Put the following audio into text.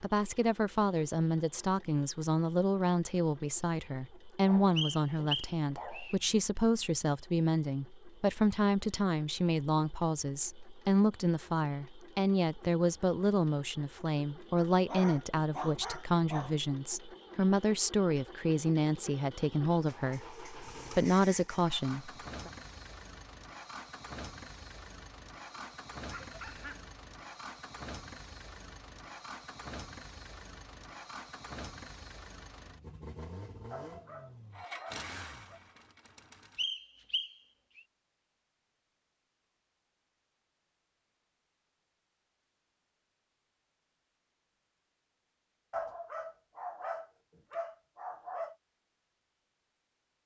A basket of her father's unmended stockings was on the little round table beside her, and one was on her left hand, which she supposed herself to be mending. But from time to time she made long pauses, and looked in the fire, and yet there was but little motion of flame, or light in it out of which to conjure visions. Her mother's story of crazy Nancy had taken hold of her, but not as a caution.